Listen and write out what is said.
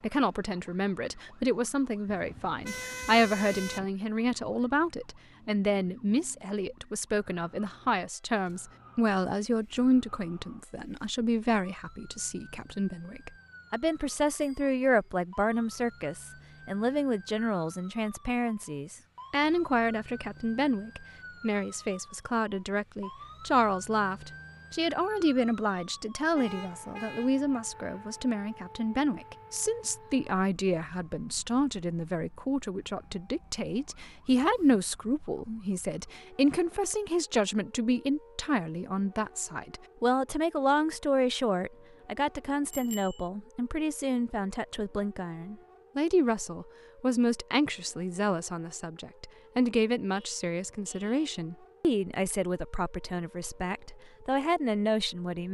I cannot pretend to remember it, but it was something very fine. I overheard him telling Henrietta all about it, and then Miss Elliot was spoken of in the highest terms. Well, as your joint acquaintance, then, I shall be very happy to see Captain Benwick. I've been processing through Europe like Barnum's Circus, and living with generals and transparencies. Anne inquired after Captain Benwick. Mary's face was clouded directly. Charles laughed. She had already been obliged to tell Lady Russell that Louisa Musgrove was to marry Captain Benwick. Since the idea had been started in the very quarter which ought to dictate, he had no scruple, he said, in confessing his judgment to be entirely on that side. Well, to make a long story short, I got to Constantinople, and pretty soon found touch with Blenkiron. Lady Russell was most anxiously zealous on the subject, and gave it much serious consideration. Indeed, I said with a proper tone of respect, though I hadn't a notion what he meant.